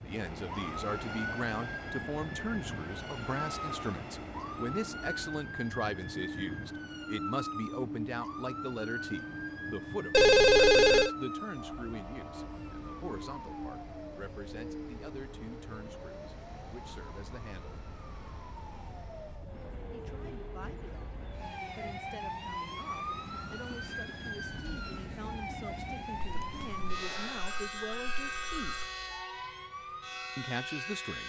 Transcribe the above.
The ends of these are to be ground to form turn screws of brass instruments. When this excellent contrivance is used, it must be opened out like the letter T. The foot of it represents the turn screw in use, and the horizontal part represents the other two turn screws, which serve as the handle. He tried to bite it off, but instead of coming off, it only stuck to his teeth, and he found himself sticking to the pan with his mouth as well as his teeth. Catches the string